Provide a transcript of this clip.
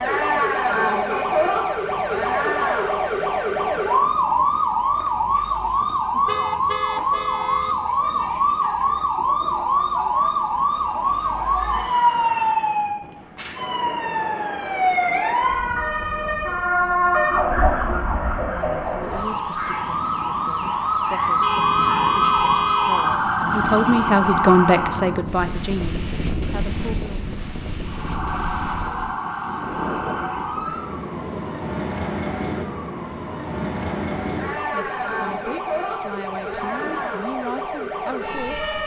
He told me how he'd gone back to say goodbye to Jeannie, how the poor girl... Plastic side boots, fly away tomorrow, a new rifle, old horse...